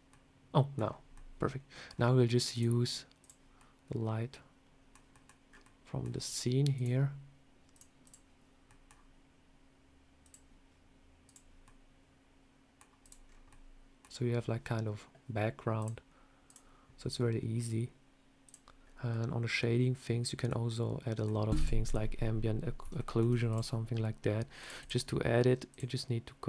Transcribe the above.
Oh, now. Perfect. Now we'll just use the light from the scene here. So you have like kind of background. So it's very easy. And on the shading things, you can also add a lot of things like ambient occlusion or something like that. Just to add it, you just need to